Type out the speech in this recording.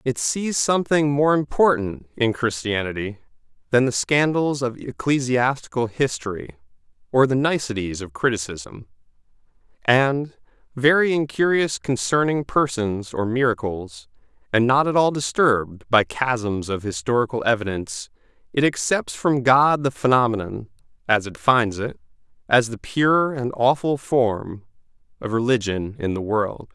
It sees something more important in Christianity than the scandals of ecclesiastical history or the niceties of criticism. And very incurious concerning persons or miracles, and not at all disturbed by chasms of historical evidence, it accepts from God the phenomenon, as it finds it, as the pure and awful form of religion in the world.